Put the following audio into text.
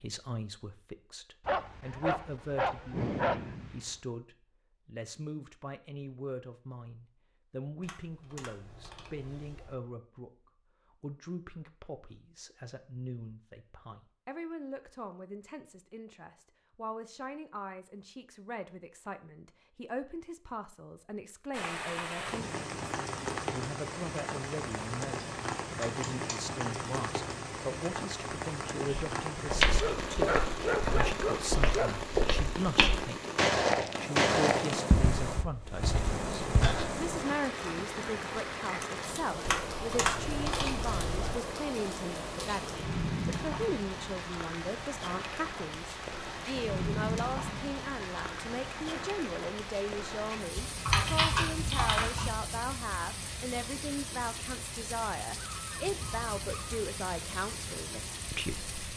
His eyes were fixed, and with averted look he stood, less moved by any word of mine than weeping willows bending o'er a brook, or drooping poppies as at noon they pine. Everyone looked on with intensest interest, while with shining eyes and cheeks red with excitement, he opened his parcels and exclaimed over their contents. "You have a brother already, you know. I didn't disdain to ask, but what is to prevent your adopting her sister too?" When she caught sight of me, she blushed pink. She recalled yesterday's affront, I suppose. Mrs. Merrithew's, the big brick house itself, with its trees and vines, was plainly intended for Daddy, but for whom the children wondered was Aunt Hattie's. "Yield, and I will ask King Anlaf to make thee a general in the Danish army. Castle and tower shalt thou have, and everything thou canst desire, if thou but do as I counsel." Phew,